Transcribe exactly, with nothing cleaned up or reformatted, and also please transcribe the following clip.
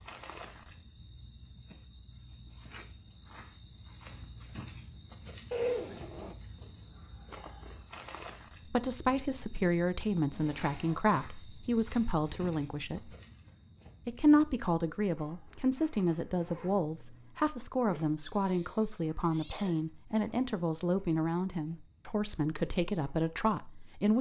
But despite his superior attainments in the tracking craft, he was compelled to relinquish it. It cannot be called agreeable, consisting as it does of wolves, half a score of them squatting closely upon the plain, and at intervals loping around him. Horsemen could take it up at a trot, in which